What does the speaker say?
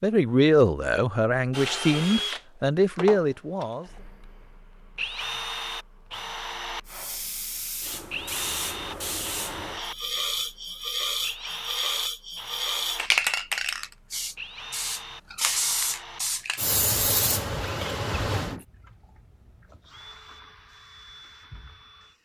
Very real, though, her anguish seemed, and if real it was...